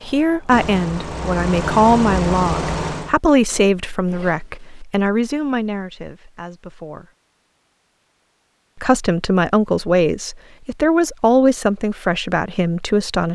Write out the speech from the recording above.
Here I end what I may call my log, happily saved from the wreck, and I resume my narrative as before. Accustomed to my uncle's ways, if there was always something fresh about him to astonish